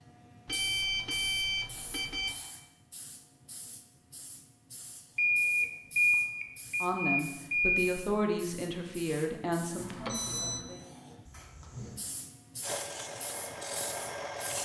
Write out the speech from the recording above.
on them, but the authorities interfered and some